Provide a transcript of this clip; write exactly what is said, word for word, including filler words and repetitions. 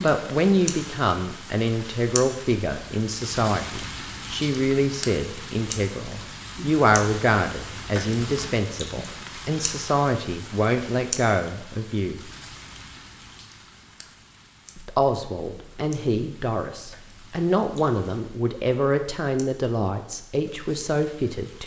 But when you become an integral figure in society, she really said integral, you are regarded as indispensable, and society won't let go of you. Oswald and he, Doris, and not one of them would ever attain the delights each was so fitted